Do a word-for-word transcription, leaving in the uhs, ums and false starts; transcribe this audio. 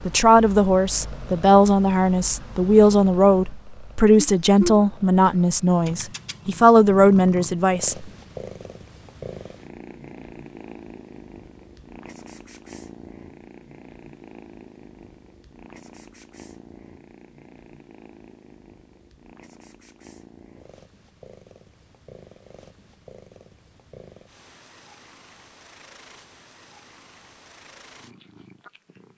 The trot of the horse, the bells on the harness, the wheels on the road, produced a gentle, monotonous noise. He followed the road mender's advice.